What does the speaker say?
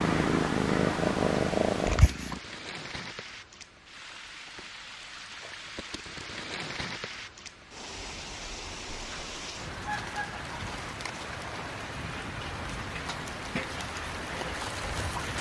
(no speech)